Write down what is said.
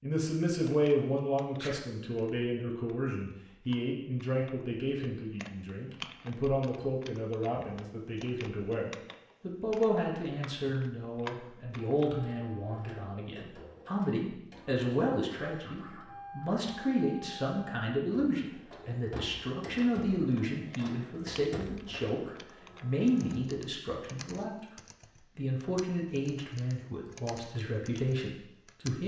In the submissive way of one long accustomed to obey under coercion, he ate and drank what they gave him to eat and drink, and put on the cloak and other wrappings that they gave him to wear. But Bobo had to answer no, and the old man wandered on again. Comedy, as well as tragedy, must create some kind of illusion, and the destruction of the illusion, even for the sake of the joke, may mean the destruction of laughter. The unfortunate aged man who had lost his reputation. To him,